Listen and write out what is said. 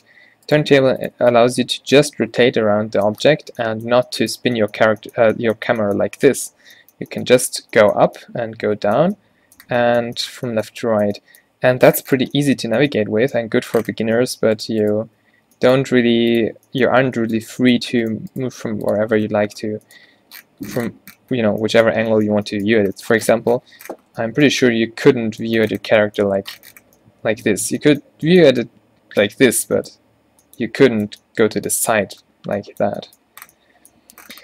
Turntable allows you to just rotate around the object and not to spin your camera like this. You can just go up and go down and from left to right. And that's pretty easy to navigate with and good for beginners, but you aren't really free to move from wherever you like to, from whichever angle you want to view it. For example, I'm pretty sure you couldn't view the character like this. You could view it like this, but you couldn't go to the side like that.